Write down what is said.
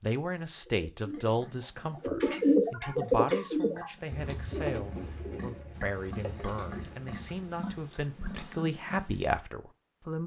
They were in a state of dull discomfort until the bodies from which they had exhaled were buried and burned, and they seemed not to have been particularly happy afterward.